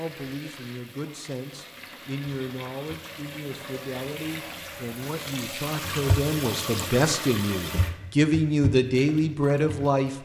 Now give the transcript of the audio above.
believes in your good sense, in your knowledge, in your fidelity, and what you thought till then was the best in you, giving you the daily bread of life